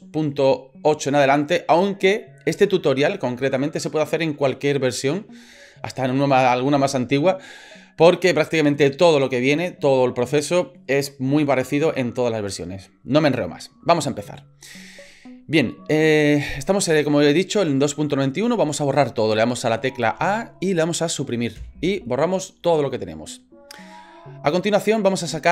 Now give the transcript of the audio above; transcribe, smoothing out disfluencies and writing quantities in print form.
2.8 en adelante, aunque este tutorial concretamente se puede hacer en cualquier versión, hasta en alguna más antigua, porque prácticamente todo lo que viene, todo el proceso, es muy parecido en todas las versiones. No me enreo más. Vamos a empezar. Bien, estamos, como he dicho, en 2.91. Vamos a borrar todo. Le damos a la tecla A y le damos a suprimir. Y borramos todo lo que tenemos. A continuación vamos a sacar